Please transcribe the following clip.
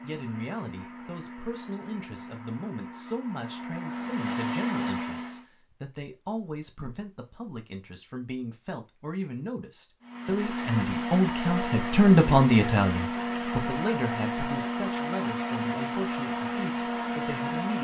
Yet in reality, those personal interests of the moment so much transcend the general interests that they always prevent the public interest from being felt or even noticed. Billy and the old Count had turned upon the Italian, but the latter had produced such letters from the unfortunate deceased that they had immediately